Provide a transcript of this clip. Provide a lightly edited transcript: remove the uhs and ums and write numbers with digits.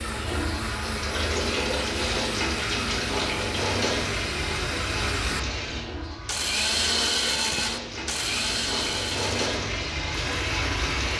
(no speech)